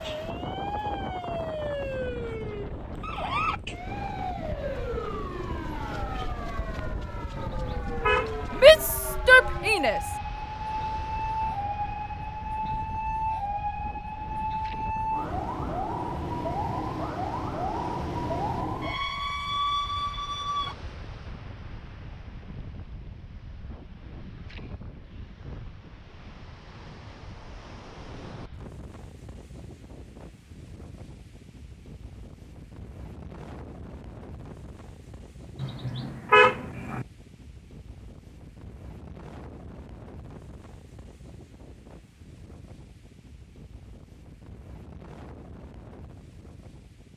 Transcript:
Mr. Penis!